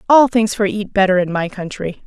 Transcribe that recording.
All things for eat better in my country.